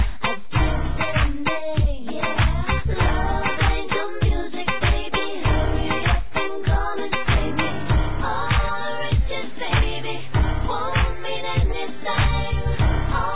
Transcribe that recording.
(no speech)